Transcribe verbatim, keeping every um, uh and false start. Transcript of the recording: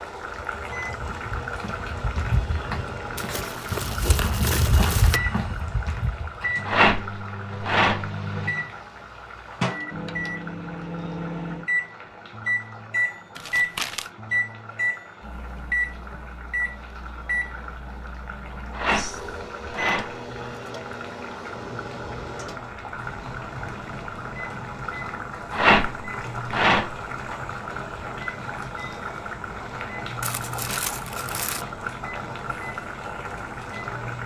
(no speech)